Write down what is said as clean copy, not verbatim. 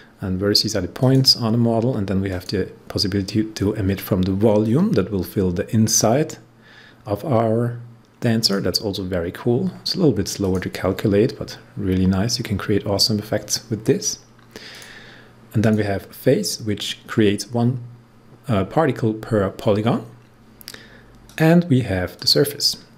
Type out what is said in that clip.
And vertices are the points on the model, and then we have the possibility to emit from the volume that will fill the inside of our dancer. That's also very cool. It's a little bit slower to calculate, but really nice. You can create awesome effects with this. And then we have phase, which creates one particle per polygon. And we have the surface.